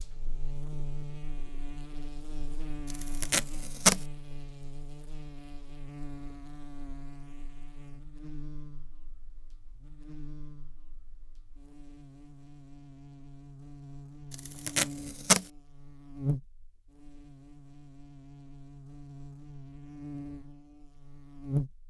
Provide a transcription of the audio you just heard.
(no speech)